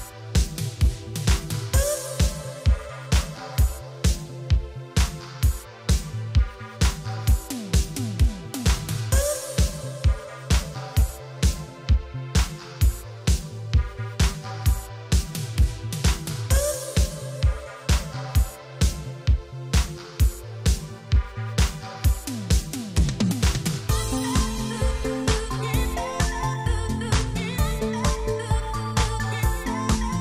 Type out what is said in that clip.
(no speech)